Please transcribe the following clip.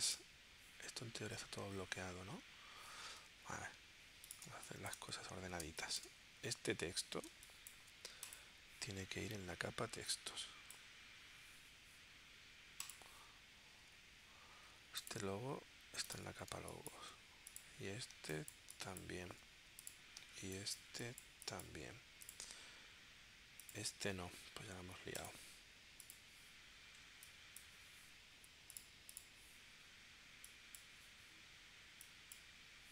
Esto en teoría está todo bloqueado, ¿no? A ver, vamos a hacer las cosas ordenaditas. Este texto tiene que ir en la capa textos. Este logo está en la capa logos. Y este también. Y este también. Este no, pues ya lo hemos liado.